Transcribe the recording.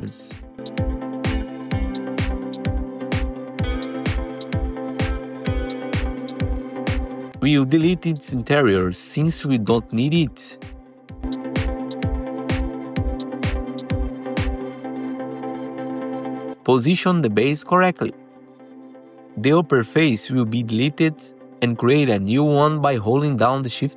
We'll delete its interior since we don't need it. Position the base correctly. The upper face will be deleted and create a new one by holding down the Shift